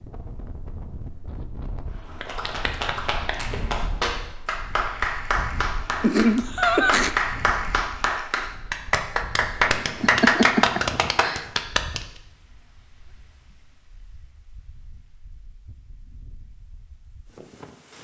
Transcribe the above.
(no speech)